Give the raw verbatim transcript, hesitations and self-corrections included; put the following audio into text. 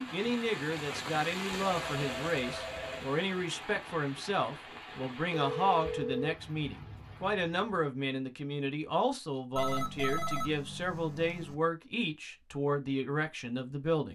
Any nigger that's got any love for his race or any respect for himself will bring a hog to the next meeting. Quite a number of men in the community also volunteered to give several days' work each toward the erection of the building.